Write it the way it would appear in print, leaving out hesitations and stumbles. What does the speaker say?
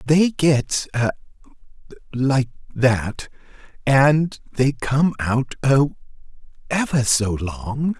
they get like that, and they come out ever so long.